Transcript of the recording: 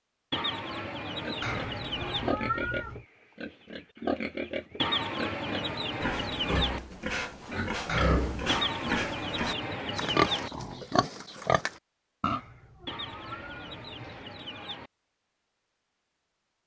(no speech)